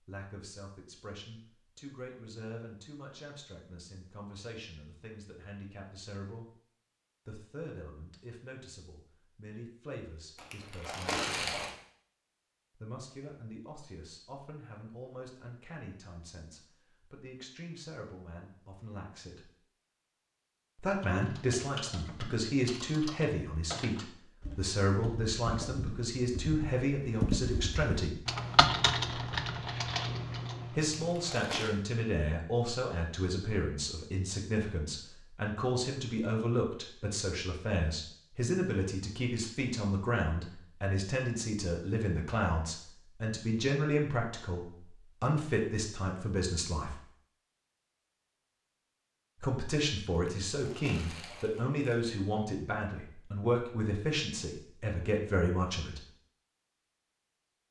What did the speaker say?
lack of self-expression, too great reserve and too much abstractness in conversation are the things that handicap the cerebral. The third element, if noticeable, merely flavours his personality. The muscular and the osseous often have an almost uncanny time sense, but the extreme cerebral man often lacks it. That man dislikes them because he is too heavy on his feet. The cerebral dislikes them because he is too heavy at the opposite extremity. His small stature and timid air also add to his appearance of insignificance and cause him to be overlooked at social affairs. His inability to keep his feet on the ground and his tendency to live in the clouds and to be generally impractical unfit this type for business life. Competition for it is so keen that only those who want it badly and work with efficiency ever get very much of it.